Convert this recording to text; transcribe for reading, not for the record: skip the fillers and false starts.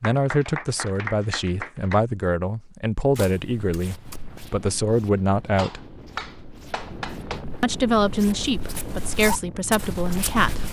Then Arthur took the sword by the sheath and by the girdle, and pulled at it eagerly, but the sword would not out. Much developed in the sheep, but scarcely perceptible in the cat,